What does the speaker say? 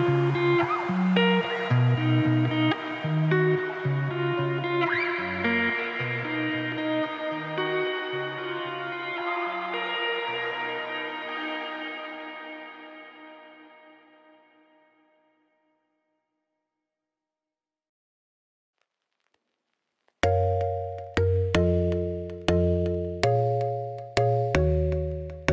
(no speech)